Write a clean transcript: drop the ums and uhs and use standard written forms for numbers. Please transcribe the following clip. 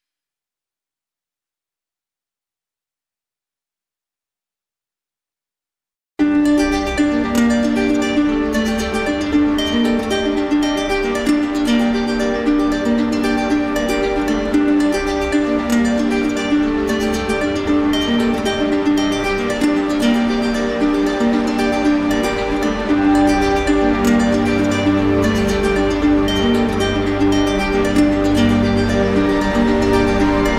(no speech)